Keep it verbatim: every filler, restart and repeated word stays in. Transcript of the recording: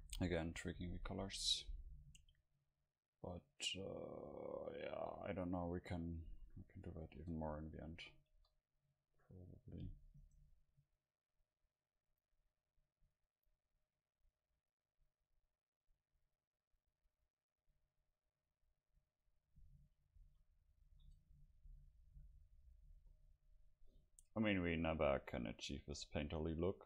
Again, tricking the colors. But uh, yeah, I don't know. We can we can do that even more in the end, probably. I mean, we never can achieve this painterly look,